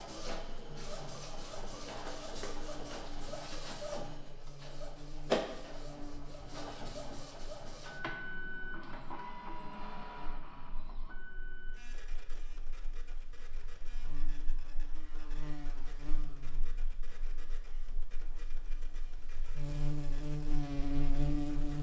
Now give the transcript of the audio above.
(no speech)